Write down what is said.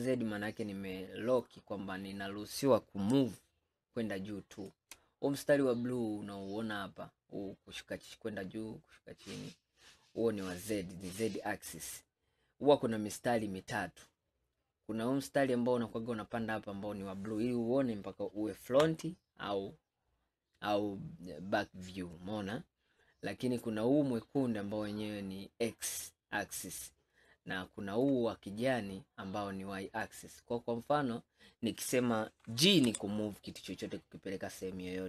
Z maana yake nimelock kwamba ninaruhusiwa kumove kwenda juu tu. Mstari wa blue unaoona hapa, kushuka kwenda juu, kushuka chini, huo ni wa Z, ni Z axis. Huwa kuna mistari mitatu. Kuna mstari ambao unakuwa unapanda hapa ambao ni wa blue, ili uone mpaka uwe front au back view, umeona? Lakini kuna huu mwekundu ambao wenyewe ni X axis, na kuna huu wa kijani ambao ni Y axis. Kwa mfano nikisema G ni kumove kitu chochote kukipeleka sehemu yoyote.